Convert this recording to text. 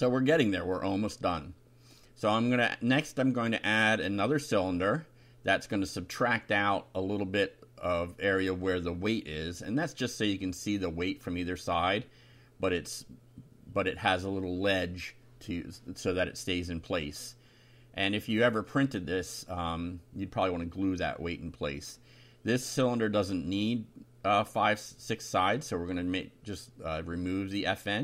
So we're getting there. We're almost done. So next I'm going to add another cylinder. That's going to subtract out a little bit of area where the weight is, and that's just so you can see the weight from either side, but it has a little ledge so that it stays in place. And if you ever printed this, you'd probably want to glue that weight in place. This cylinder doesn't need 5-6 sides, so we're going to just remove the FN.